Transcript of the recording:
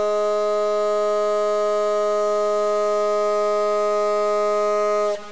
(no speech)